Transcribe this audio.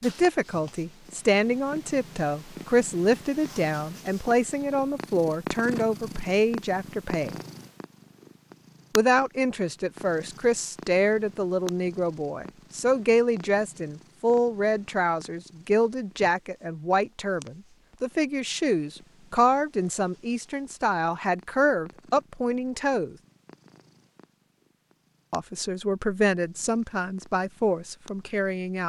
The difficulty, standing on tiptoe, Chris lifted it down and placing it on the floor, turned over page after page. Without interest at first, Chris stared at the little Negro boy, so gaily dressed in full red trousers, gilded jacket, and white turban. The figure's shoes, carved in some Eastern style, had curved, up-pointing toes. Officers were prevented, sometimes by force, from carrying out